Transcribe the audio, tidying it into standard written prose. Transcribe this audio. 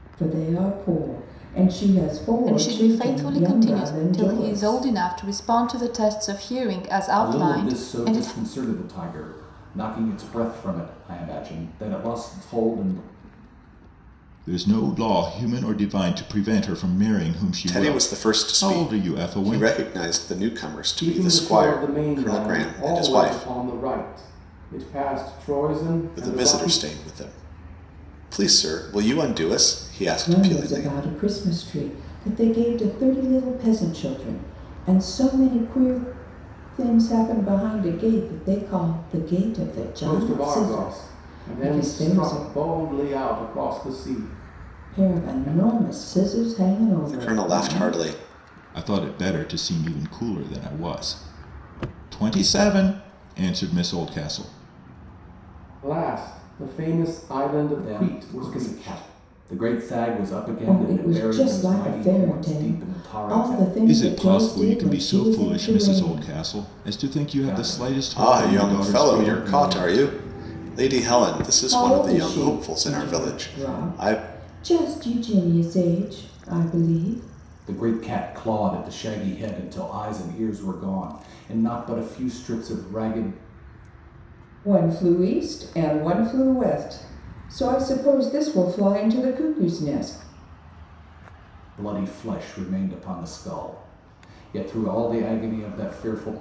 For they are poor, and she has 4 and should be faithfully continued till he is old enough to respond to the tests of hearing as outlined. A little of this so disconcerted the tiger, knocking its breath from it, I imagine, that it lost its hold and... There's no law, human or divine, to prevent her from marrying whom she will. Teddy was the first to speak. How old are you, Ethelwyn? He recognized the newcomers to be the squire, Colonel Grant, and his wife. On the right. It passed Troyzen with a visitor staying with them. Please, sir, will you undo us? He asked appealingly. One was about a Christmas tree that they gave to 30 little peasant children, and so many queer things happened behind a gate that they call the Gate of the Giant Scissors. And then struck boldly out across the sea. Pair of enormous scissors hanging over. The colonel laughed heartily. I thought it better to seem even cooler than I was. 27, answered Miss Oldcastle. Last, the famous island of Crete was reached. The great sag was up again, and it was just like a fairy tale. Is it possible you can be so foolish, Mrs. Oldcastle, as to think you have the slightest hope? Ah, young fellow, you're caught, are you? Lady Helen, this is one of the young hopefuls in our village. Just Eugenia's age, I believe. The great cat clawed at the shaggy head until eyes and ears were gone, and not but a few strips of ragged... One flew east, and one flew west. So I suppose this will fly into the cuckoo's nest. Bloody flesh remained upon the skull. Yet through all the agony of that fearful